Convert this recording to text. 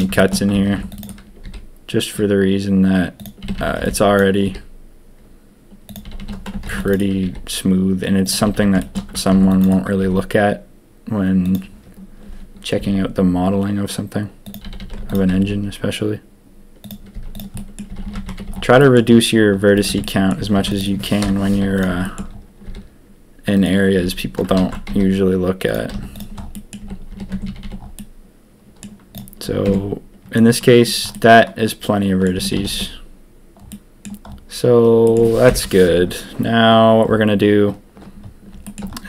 cuts in here, just for the reason that it's already pretty smooth, and it's something that someone won't really look at when checking out the modeling of something, of an engine especially. Try to reduce your vertice count as much as you can when you're in areas people don't usually look at. So in this case, that is plenty of vertices. So that's good. Now what we're going to do